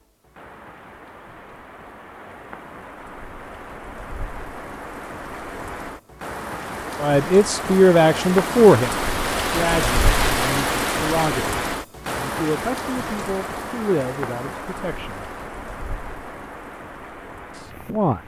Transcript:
But its sphere of action before him, gradually and prerogative, to affecting the people who live without its protection. Why?